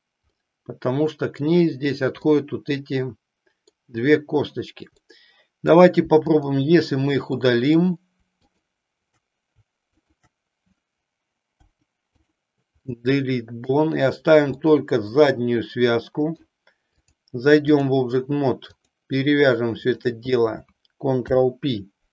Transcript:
Потому что к ней здесь отходят вот эти две косточки. Давайте попробуем, если мы их удалим. Delete Bone. И оставим только заднюю связку. Зайдем в Object Mode. Перевяжем все это дело. Ctrl-P.